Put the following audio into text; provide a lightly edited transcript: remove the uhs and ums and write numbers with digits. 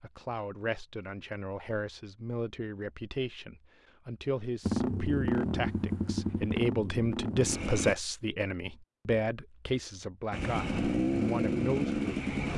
A cloud rested on General Harris's military reputation until his superior tactics enabled him to dispossess the enemy. Bad cases of black eye and one of nosebleed